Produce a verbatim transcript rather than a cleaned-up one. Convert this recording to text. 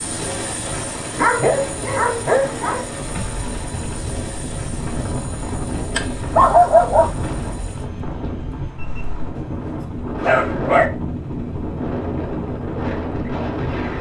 (no speech)